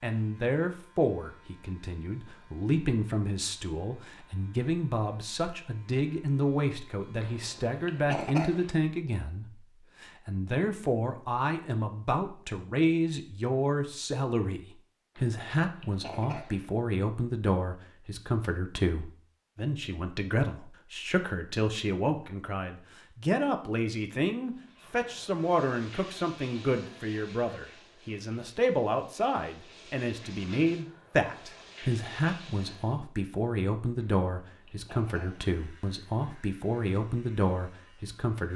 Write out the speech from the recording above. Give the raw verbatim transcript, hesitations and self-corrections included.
And therefore, he continued, leaping from his stool and giving Bob such a dig in the waistcoat that he staggered back into the tank again, and therefore I am about to raise your salary. His hat was off before he opened the door, his comforter too. Then she went to Gretel, shook her till she awoke, and cried, "Get up, lazy thing! Fetch some water and cook something good for your brother. He is in the stable outside, and is to be made fat." His hat was off before he opened the door, his comforter too. Was off before he opened the door, his comforter